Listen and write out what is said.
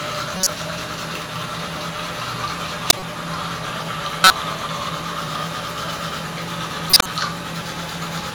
(no speech)